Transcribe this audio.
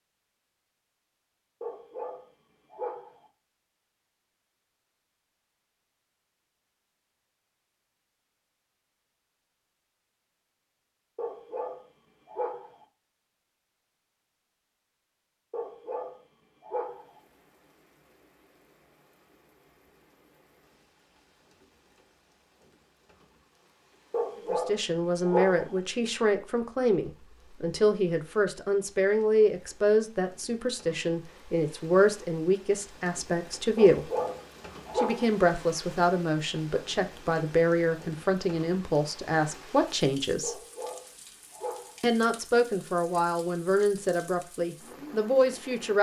Superstition was a merit which he shrank from claiming, until he had first unsparingly exposed that superstition in its worst and weakest aspects to view. She became breathless without emotion, but checked by the barrier confronting an impulse to ask, "What changes?" He had not spoken for a while when Vernon said abruptly, "The boy's future